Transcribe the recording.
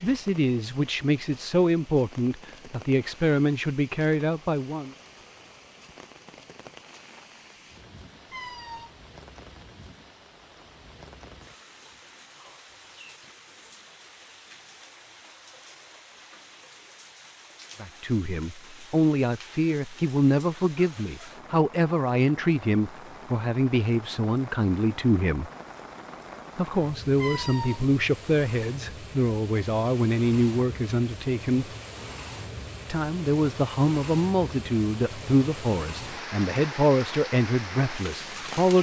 This it is which makes it so important that the experiment should be carried out by one. Back to him, only I fear he will never forgive me, however I entreat him, for having behaved so unkindly to him. Of course there were some people who shook their heads. There always are when any new work is undertaken. Time there was the hum of a multitude through the forest, and the head forester entered breathless, followed